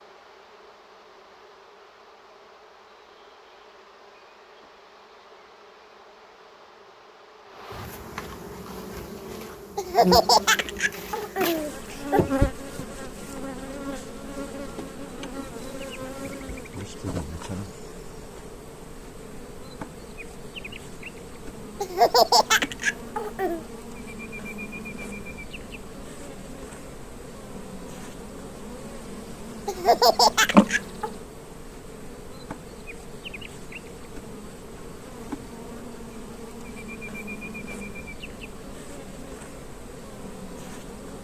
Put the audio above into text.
(no speech)